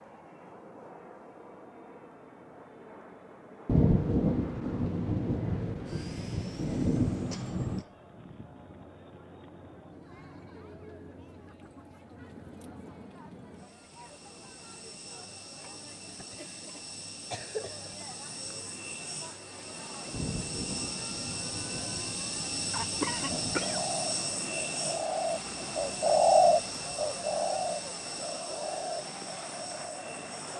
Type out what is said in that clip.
(no speech)